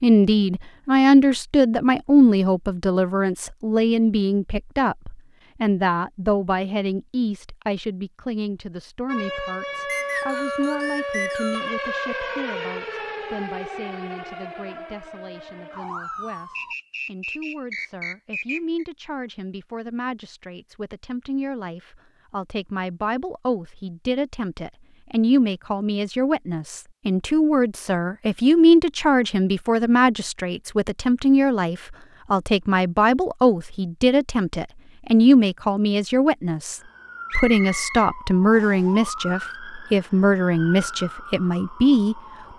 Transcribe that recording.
Indeed, I understood that my only hope of deliverance lay in being picked up, and that, though by heading east I should be clinging to the stormy parts, I was more likely to meet with a ship hereabouts than by sailing into the great desolation of the northwest. In 2 words, sir, if you mean to charge him before the magistrates with attempting your life, I'll take my Bible oath he did attempt it, and you may call me as your witness. In 2 words, sir, if you mean to charge him before the magistrates with attempting your life, I'll take my Bible oath he did attempt it, and you may call me as your witness. Putting a stop to murdering mischief, if murdering mischief it might be,